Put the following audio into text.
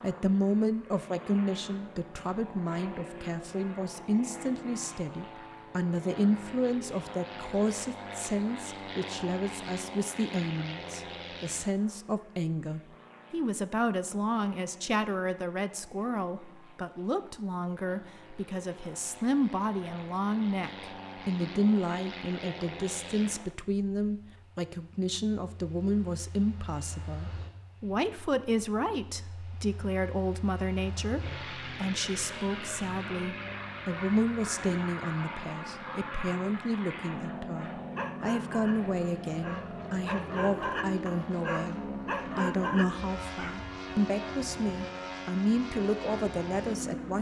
At the moment of recognition, the troubled mind of Catherine was instantly steady, under the influence of that caustic sense which levels us with the elements, the sense of anger. He was about as long as Chatterer the red squirrel, but looked longer because of his slim body and long neck. In the dim light and at the distance between them, recognition of the woman was impossible. "Whitefoot is right," declared Old Mother Nature, and she spoke sadly. A woman was standing on the path, apparently looking at her. "I have gone away again. I have walked I don't know where. I don't know how far. Come back with me. I mean to look over the letters at once.